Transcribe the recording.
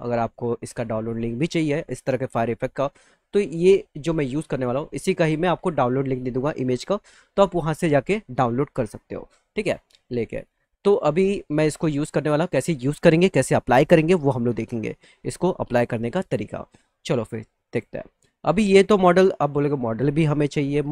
अगर आपको इसका डाउनलोड लिंक भी चाहिए इस तरह के फायर इफेक्ट का, तो ये जो मैं यूज़ करने वाला हूँ इसी का ही मैं आपको डाउनलोड लिंक दे दूँगा इमेज का, तो आप वहाँ से जाके डाउनलोड कर सकते हो, ठीक है, लेके। तो अभी मैं इसको यूज़ करने वाला, कैसे यूज़ करेंगे, कैसे अप्लाई करेंगे वो हम लोग देखेंगे, इसको अप्लाई करने का तरीका। चलो फिर देखते हैं। अभी ये तो मॉडल, आप बोलेंगे मॉडल भी हमें चाहिए,